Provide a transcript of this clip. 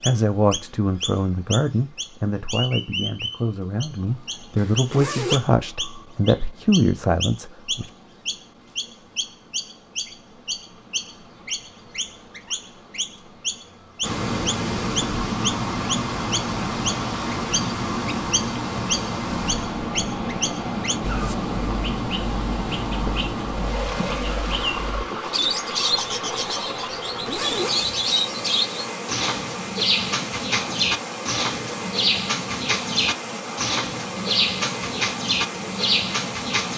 As I walked to and fro in the garden, and the twilight began to close around me, their little voices were hushed, and that peculiar silence